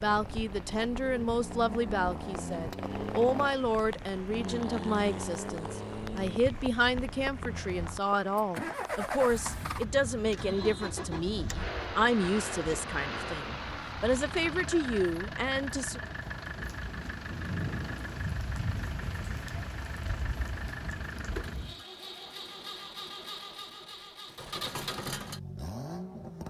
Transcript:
Balki, the tender and most lovely Balki, said, "O my lord and regent of my existence, I hid behind the camphor tree and saw it all. Of course, it doesn't make any difference to me. I'm used to this kind of thing. But as a favor to you and to..."